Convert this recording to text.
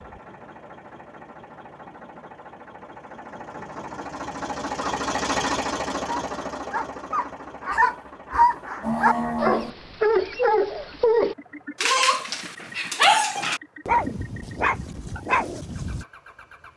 (no speech)